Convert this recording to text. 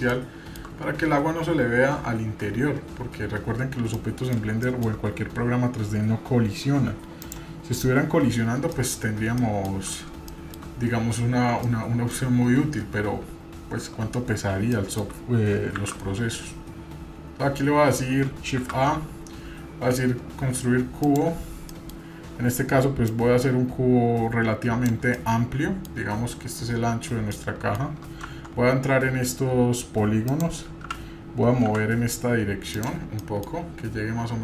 para que el agua no se le vea al interior, porque recuerden que los objetos en Blender o en cualquier programa 3D no colisionan. Si estuvieran colisionando, pues tendríamos, digamos, una opción muy útil, pero pues cuánto pesaría el software, los procesos. Aquí le voy a decir Shift A, voy a decir construir cubo. En este caso pues voy a hacer un cubo relativamente amplio, digamos que este es el ancho de nuestra caja. Voy a entrar en estos polígonos, voy a mover en esta dirección un poco, que llegue más o menos